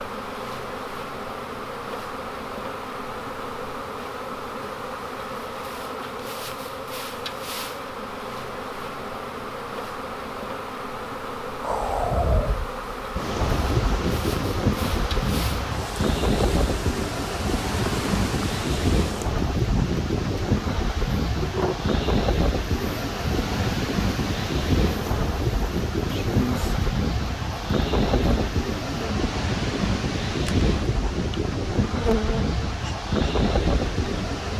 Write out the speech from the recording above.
(no speech)